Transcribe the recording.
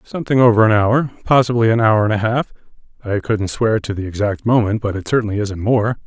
Something over an hour, possibly an hour and a half. I couldn't swear to the exact moment, but it certainly isn't more.